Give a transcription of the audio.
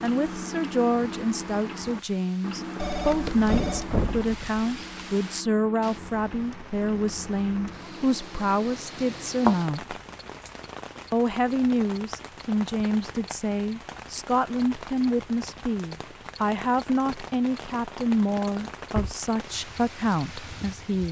And with Sir George and stout Sir James, both knights of good account, Good Sir Ralph Frabby there was slain, whose prowess did surmount. "O heavy news," King James did say, "Scotland can witness be, I have not any captain more of such account as he."